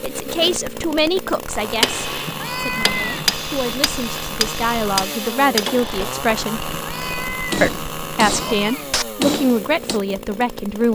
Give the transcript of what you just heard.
It's a case of too many cooks, I guess, said Marilla, who had listened to this dialogue with a rather guilty expression. Asked Anne, looking regretfully at the wreck and ruin.